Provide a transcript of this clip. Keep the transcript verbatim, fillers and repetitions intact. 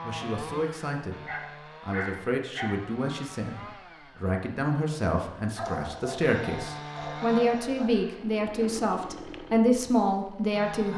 but she was so excited. I was afraid she would do as she said, drag it down herself and scratch the staircase. When they are too big, they are too soft, and this small, they are too